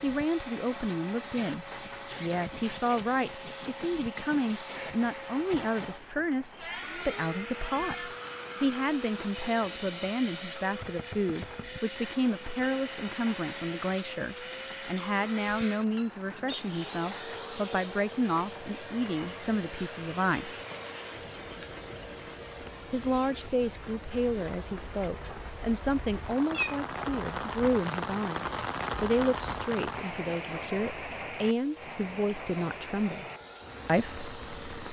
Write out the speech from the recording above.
He ran to the opening and looked in. Yes, he saw right. It seemed to be coming not only out of the furnace, but out of the pot. He had been compelled to abandon his basket of food, which became a perilous encumbrance on the glacier, and had now no means of refreshing himself but by breaking off and eating some of the pieces of ice. His large face grew paler as he spoke, and something almost like fear grew in his eyes, for they looked straight into those of the curate, and his voice did not tremble. "Life?